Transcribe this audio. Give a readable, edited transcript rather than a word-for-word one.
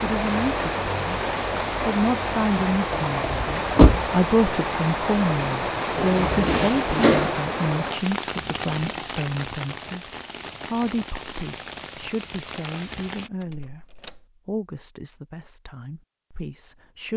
It is a native one, but not found in this neighbourhood. I brought it from Cornwall, where it is altogether in the chinks of the granite stone fences. Hardy poppies should be sown even earlier. August is the best time. Poppies should